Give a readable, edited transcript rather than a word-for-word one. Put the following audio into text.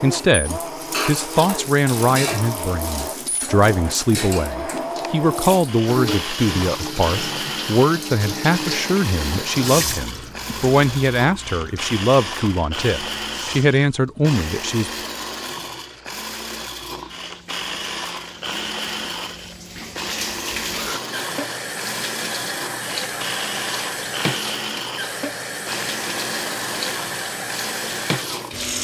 Instead, his thoughts ran riot in his brain, driving sleep away. He recalled the words of Thuvia of Parth, words that had half assured him that she loved him. For when he had asked her if she loved Kulan Tip, she had answered only that she was...